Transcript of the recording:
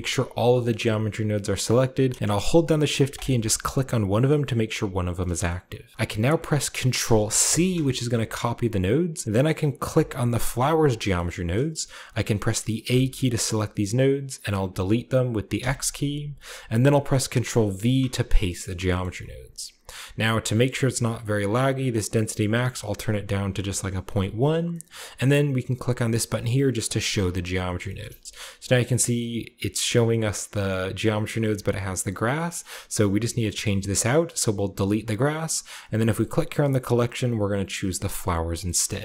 Make sure all of the geometry nodes are selected, and I'll hold down the Shift key and just click on one of them to make sure one of them is active. I can now press Ctrl+C, which is going to copy the nodes. And then I can click on the flowers geometry nodes. I can press the A key to select these nodes, and I'll delete them with the X key. And then I'll press Ctrl+V to paste the geometry nodes. Now, to make sure it's not very laggy, this density max, I'll turn it down to just like a 0.1, and then we can click on this button here just to show the geometry nodes. So now you can see it's showing us the geometry nodes, but it has the grass, so we just need to change this out. So we'll delete the grass, and then if we click here on the collection, we're going to choose the flowers instead.